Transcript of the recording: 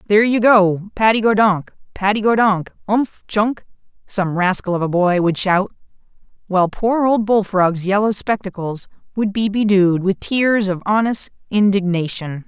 There you go, Patty go donk, umph, chunk, some rascal of a boy would shout, while poor old Bullfrog's yellow spectacles would be bedewed with tears of honest indignation.